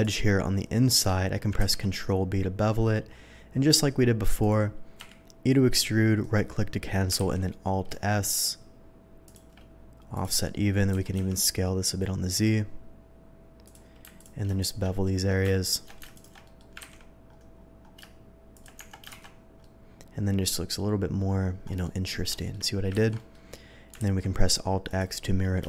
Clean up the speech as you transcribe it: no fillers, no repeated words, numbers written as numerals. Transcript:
edge here on the inside, I can press Ctrl B to bevel it, and just like we did before, E to extrude, right click to cancel, and then Alt S, offset even. Then we can even scale this a bit on the Z, and then just bevel these areas. And then just looks a little bit more, interesting. See what I did? And then we can press Alt X to mirror it